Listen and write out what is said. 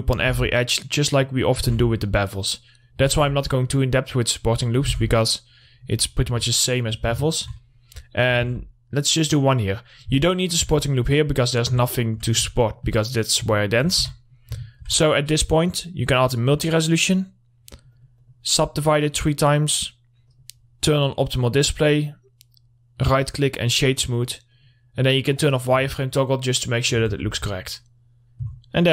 on every edge, just like we often do with the bevels. That's why I'm not going too in depth with supporting loops, because it's pretty much the same as bevels. And let's just do one here. You don't need a supporting loop here because there's nothing to support, because that's where it ends. So at this point, you can add a multi-resolution, subdivide it 3 times, turn on optimal display, right click and shade smooth, and then you can turn off wireframe toggle just to make sure that it looks correct.